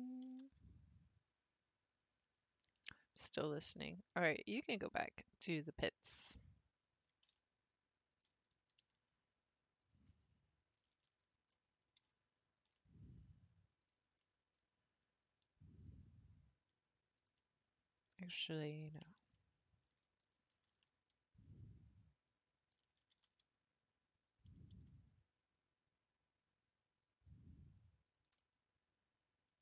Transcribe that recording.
Still listening. All right, you can go back to the pits. Actually, no.